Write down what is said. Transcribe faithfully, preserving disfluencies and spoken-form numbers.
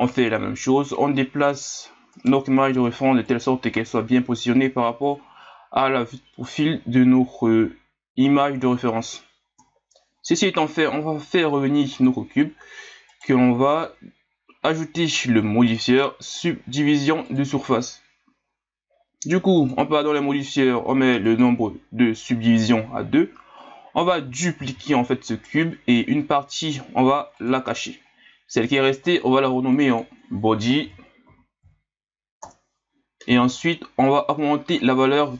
on fait la même chose, on déplace notre image de référence de telle sorte qu'elle soit bien positionnée par rapport à la vue de profil de notre image de référence. Ceci étant fait, on va faire revenir notre cube que l'on va ajouter le modifieur subdivision de surface. Du coup, on part dans les modifieurs, on met le nombre de subdivisions à deux. On va dupliquer en fait ce cube et une partie, on va la cacher. Celle qui est restée, on va la renommer en body. Et ensuite, on va augmenter la valeur